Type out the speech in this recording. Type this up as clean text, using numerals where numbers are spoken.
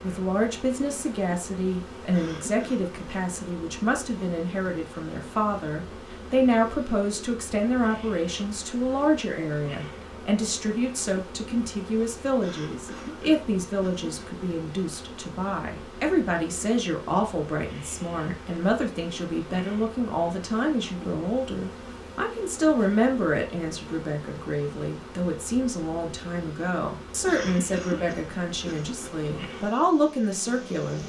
With large business sagacity and an executive capacity which must have been inherited from their father, they now proposed to extend their operations to a larger area and distribute soap to contiguous villages, if these villages could be induced to buy. Everybody says you're awful bright and smart, and Mother thinks you'll be better looking all the time as you grow older. I can still remember it, answered Rebecca gravely, though it seems a long time ago. Certain, said Rebecca conscientiously, but I'll look in the circular.